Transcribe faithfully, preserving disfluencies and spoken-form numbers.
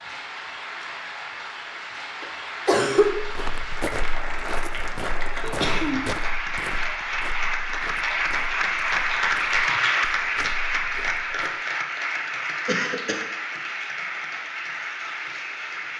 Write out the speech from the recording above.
(no speech)